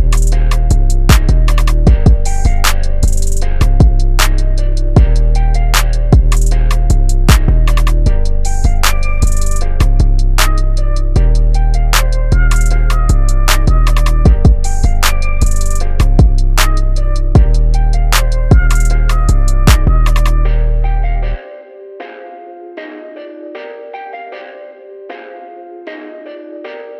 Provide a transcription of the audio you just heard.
(no speech)